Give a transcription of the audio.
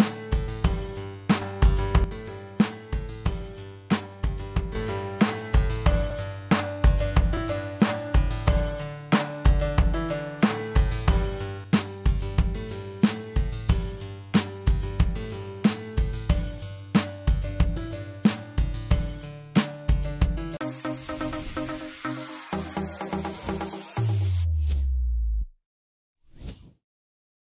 (no speech)